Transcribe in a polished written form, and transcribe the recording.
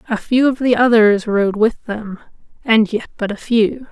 A few of the others rode with them, and yet but a few.